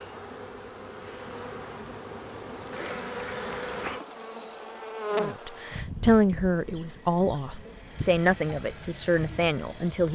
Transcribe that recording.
telling her it was all off. Say nothing of it to Sir Nathaniel until